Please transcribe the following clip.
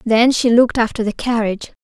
Then she looked after the carriage.